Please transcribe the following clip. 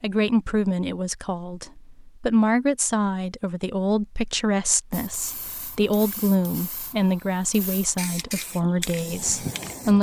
A great improvement it was called. But Margaret sighed over the old picturesqueness, the old gloom, and the grassy wayside of former days.